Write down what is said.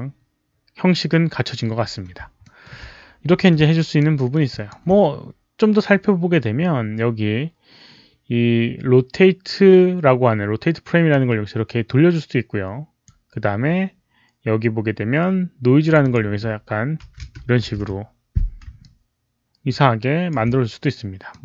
형식은 갖춰진 것 같습니다. 이렇게 이제 해줄 수 있는 부분이 있어요. 뭐 좀 더 살펴보게 되면 여기 이 로테이트라고 하는 로테이트 프레임이라는 걸 여기서 이렇게 돌려줄 수도 있고요. 그 다음에 여기 보게 되면 노이즈라는 걸 여기서 약간 이런 식으로 이상하게 만들어줄 수도 있습니다.